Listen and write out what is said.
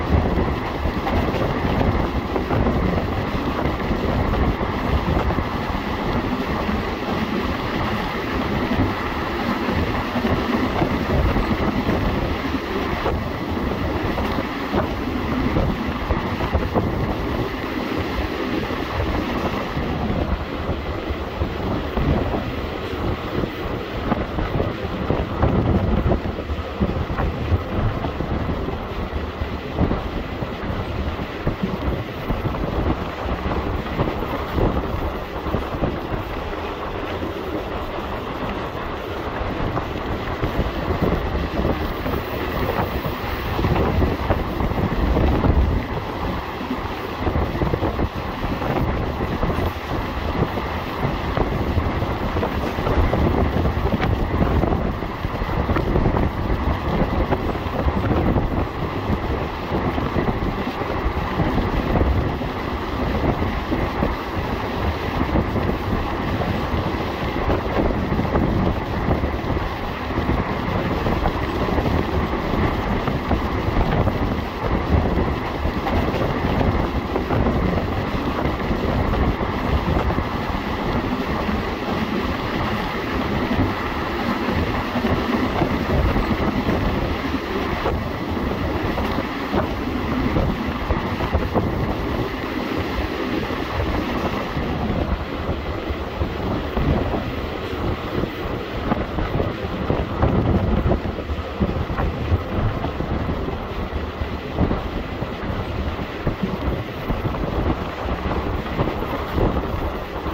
(no speech)